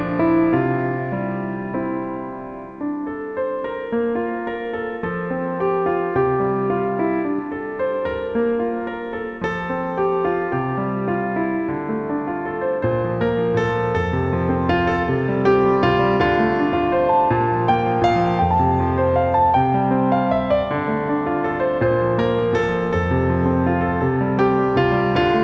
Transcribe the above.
(no speech)